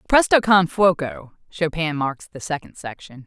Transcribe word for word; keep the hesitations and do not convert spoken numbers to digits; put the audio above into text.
Presto con fuoco, Chopin marks the second section.